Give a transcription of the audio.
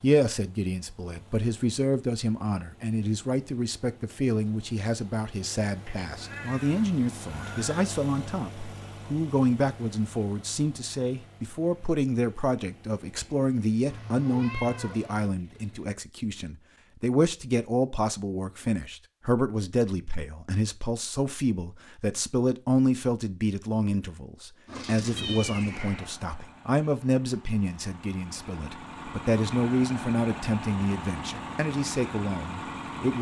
"Yeah," said Gideon Spilett, "but his reserve does him honor, and it is right to respect the feeling which he has about his sad past." While the engineer thought, his eyes fell on Top, who, going backwards and forwards, seemed to say, before putting their project of exploring the yet unknown parts of the island into execution, they wished to get all possible work finished. Herbert was deadly pale, and his pulse so feeble that Spilett only felt it beat at long intervals, as if it was on the point of stopping. "I am of Neb's opinion," said Gideon Spilett, "but that is no reason for not attempting the adventure. For humanity's sake alone,